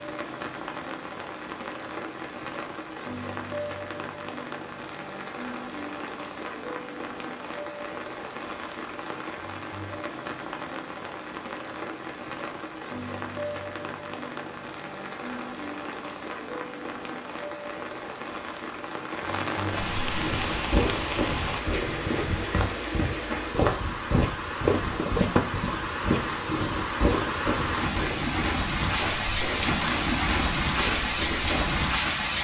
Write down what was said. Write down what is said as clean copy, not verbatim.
(no speech)